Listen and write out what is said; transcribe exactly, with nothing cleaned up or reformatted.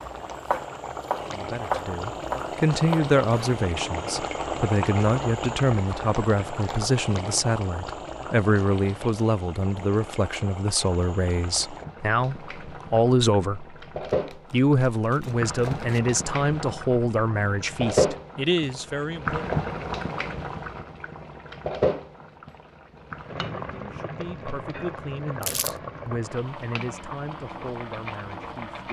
better to do, continued their observations, but they could not yet determine the topographical position of the satellite. Every relief was leveled under the reflection of the solar rays. Now, all is over. You have learnt wisdom, and it is time to hold our marriage feast. It is very important. It should be perfectly clean and nice. Wisdom, and it is time to hold our marriage feast.